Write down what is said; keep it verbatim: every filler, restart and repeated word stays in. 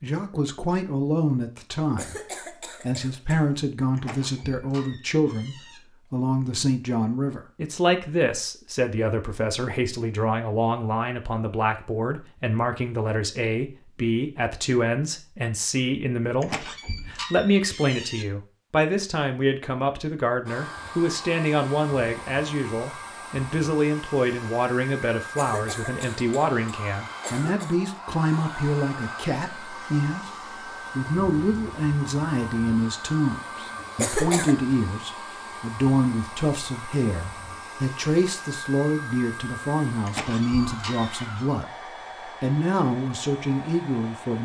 Jacques was quite alone at the time, as his parents had gone to visit their older children along the Saint John River. "It's like this," said the other professor, hastily drawing a long line upon the blackboard and marking the letters A, B at the two ends, and C in the middle. "Let me explain it to you." By this time we had come up to the gardener, who was standing on one leg, as usual, and busily employed in watering a bed of flowers with an empty watering can. "Can that beast climb up here like a cat?" he asked, with no little anxiety in his tones. The pointed ears, adorned with tufts of hair, had traced the slaughtered deer to the farmhouse by means of drops of blood, and now was searching eagerly for